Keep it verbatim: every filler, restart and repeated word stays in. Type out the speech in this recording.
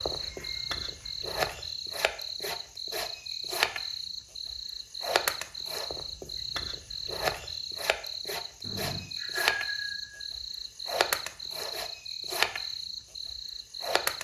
(no speech)